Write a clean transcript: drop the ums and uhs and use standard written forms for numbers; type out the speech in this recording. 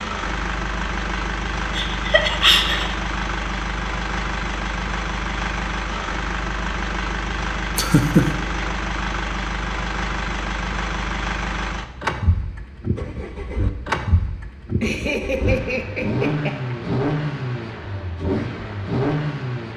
(no speech)